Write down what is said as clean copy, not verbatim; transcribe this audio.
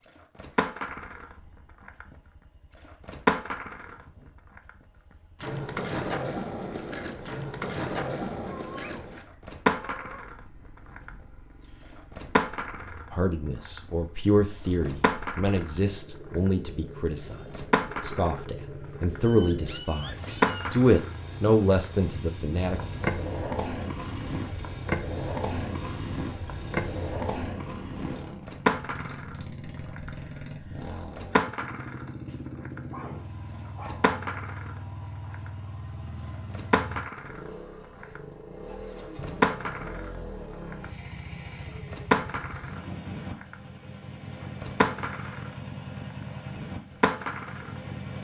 Heartedness or pure theory men exist only to be criticized, scoffed at, and thoroughly despised, to it no less than to the fanatic.